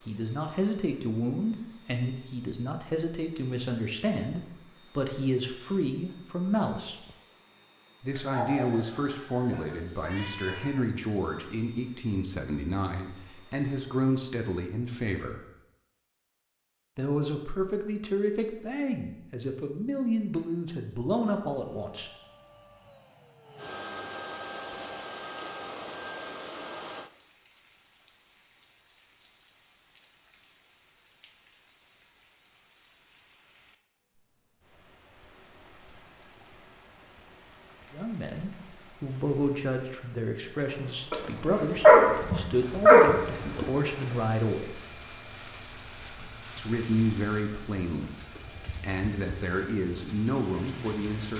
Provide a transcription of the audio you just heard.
He does not hesitate to wound, and he does not hesitate to misunderstand, but he is free from malice. This idea was first formulated by Mr. Henry George in 1879 and has grown steadily in favor. There was a perfectly terrific bang, as if 1,000,000 balloons had blown up all at once. Young men, whom Bobo judged from their expressions to be brothers, stood all together to see the horsemen ride away. It's written very plainly, and that there is no room for the insertion